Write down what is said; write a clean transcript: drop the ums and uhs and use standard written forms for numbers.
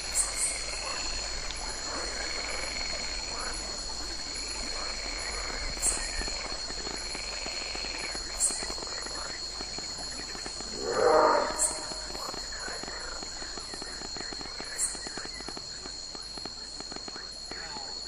(no speech)